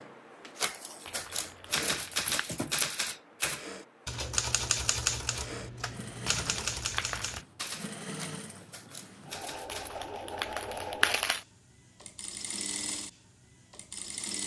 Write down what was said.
(no speech)